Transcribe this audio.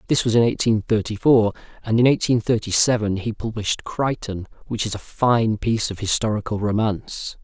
This was in 1834, and in 1837 he published Crichton, which is a fine piece of historical romance.